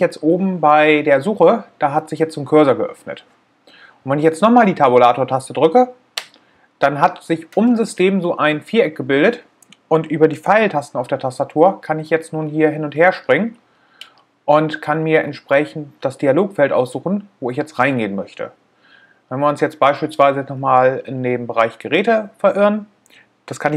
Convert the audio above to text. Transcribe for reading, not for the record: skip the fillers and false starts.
jetzt oben bei der Suche, da hat sich jetzt so ein Cursor geöffnet. Und wenn ich jetzt nochmal die Tabulator-Taste drücke, dann hat sich um System so ein Viereck gebildet und über die Pfeiltasten auf der Tastatur kann ich jetzt nun hier hin und her springen und kann mir entsprechend das Dialogfeld aussuchen, wo ich jetzt reingehen möchte. Wenn wir uns jetzt beispielsweise nochmal in den Bereich Geräte verirren, das kann ich